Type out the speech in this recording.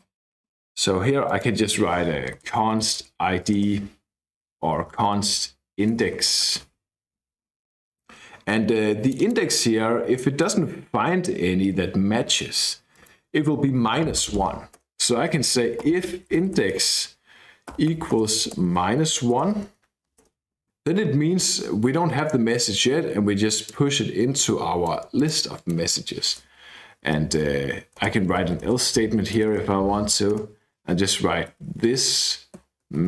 So here I could just write a const ID or const index. And the index here, if it doesn't find any that matches, it will be -1. So I can say if index equals -1, then it means we don't have the message yet, and we just push it into our list of messages. And I can write an else statement here if I want to, and just write this